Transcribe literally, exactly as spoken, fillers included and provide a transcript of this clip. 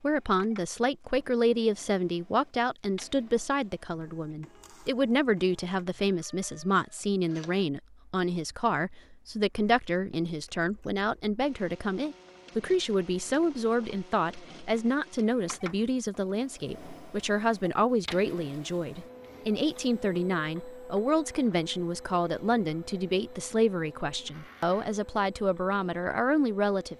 Whereupon the slight Quaker lady of seventy walked out and stood beside the colored woman. It would never do to have the famous Missus Mott seen in the rain on his car, so the conductor, in his turn, went out and begged her to come in. Lucretia would be so absorbed in thought as not to notice the beauties of the landscape, which her husband always greatly enjoyed. In eighteen thirty-nine, a World's Convention was called at London to debate the slavery question. Oh, as applied to a barometer, are only relative